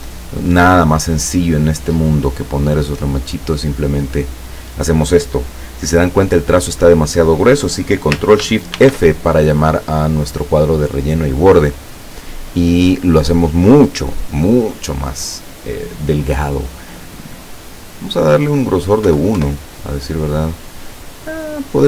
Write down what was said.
nada más sencillo en este mundo que poner esos remachitos. Simplemente hacemos esto. Si se dan cuenta, el trazo está demasiado grueso, así que Control Shift F para llamar a nuestro cuadro de relleno y borde, y lo hacemos mucho más delgado. Vamos a darle un grosor de 1, a decir verdad.